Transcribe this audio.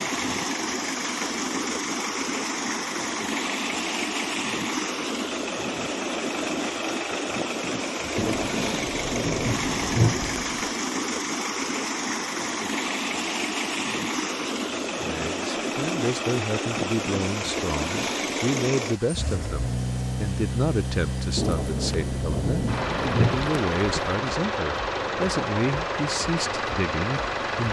As they happened to be blowing strong, we made the best of them, and did not attempt to stop its safe element, digging away as hard as ever. Presently he ceased digging, and